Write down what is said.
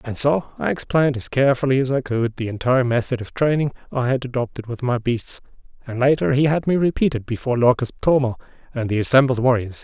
And so I explained as carefully as I could the entire method of training I had adopted with my beasts, and later he had me repeat it before Lorcus Ptomo and the assembled warriors.